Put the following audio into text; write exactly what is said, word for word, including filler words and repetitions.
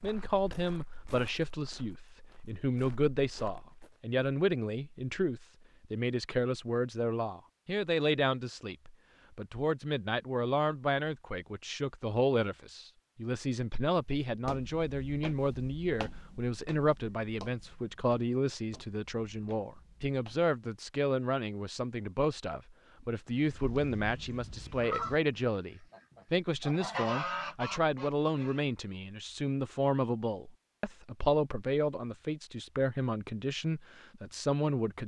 Men called him but a shiftless youth, in whom no good they saw, and yet unwittingly, in truth, they made his careless words their law. Here they lay down to sleep, but towards midnight were alarmed by an earthquake which shook the whole edifice. Ulysses and Penelope had not enjoyed their union more than a year when it was interrupted by the events which called Ulysses to the Trojan War. The king observed that skill in running was something to boast of, but if the youth would win the match he must display great agility. Vanquished in this form, I tried what alone remained to me, and assumed the form of a bull. Apollo prevailed on the fates to spare him on condition that someone would